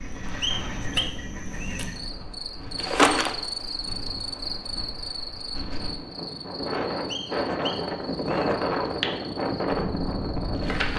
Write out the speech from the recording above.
(no speech)